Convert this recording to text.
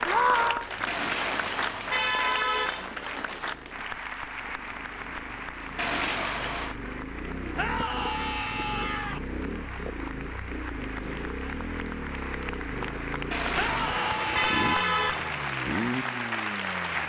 (no speech)